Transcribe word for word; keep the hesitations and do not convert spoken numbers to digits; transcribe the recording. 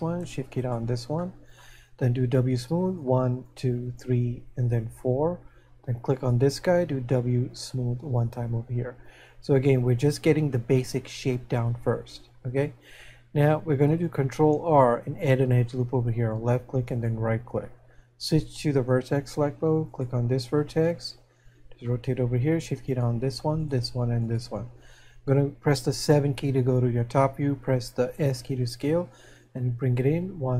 one, shift key down this one, then do W smooth one, two, three, and then four. Then click on this guy, do W smooth one time over here. So again, we're just getting the basic shape down first. Okay, now we're going to do Control R and add an edge loop over here. Left click and then right click. Switch to the vertex select mode, click on this vertex, just rotate over here, shift key down this one, this one, and this one. I'm going to press the seven key to go to your top view, press the S key to scale, and bring it in. One,